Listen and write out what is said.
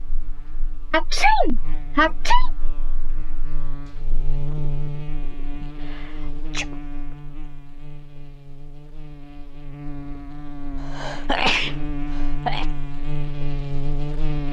Aching! Aching!